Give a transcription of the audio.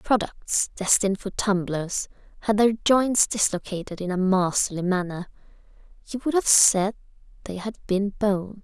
Products destined for tumblers had their joints dislocated in a masterly manner. You would have said they had been bone.